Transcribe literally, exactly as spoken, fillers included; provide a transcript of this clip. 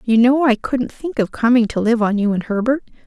You know I couldn't think of coming to live on you and Herbert.